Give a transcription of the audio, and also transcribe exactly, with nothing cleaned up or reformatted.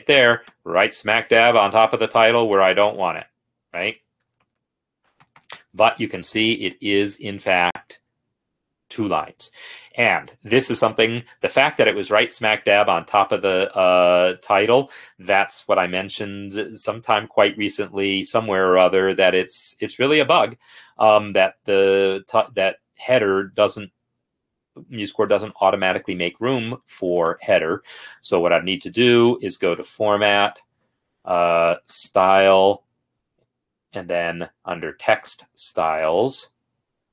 there, right smack dab on top of the title where I don't want it, right? But you can see it is, in fact, two lines. And this is something, the fact that it was right smack dab on top of the uh, title, that's what I mentioned sometime quite recently, somewhere or other, that it's it's really a bug, um, that the that header doesn't, MuseCore doesn't automatically make room for header. So what I need to do is go to Format, uh, Style, and then under Text Styles,